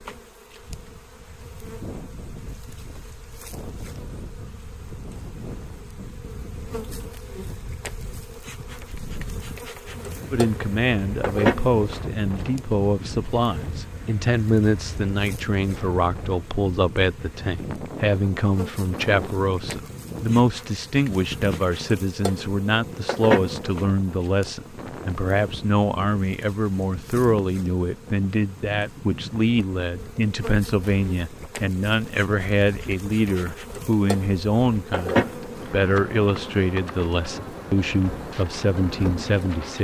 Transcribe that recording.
Put in command of a post and depot of supplies. In 10 minutes, the night train for Rokdo pulled up at the tank, having come from Chaparosa. The most distinguished of our citizens were not the slowest to learn the lesson, and perhaps no army ever more thoroughly knew it than did that which Lee led into Pennsylvania, and none ever had a leader who in his own kind better illustrated the lesson. Of 1776.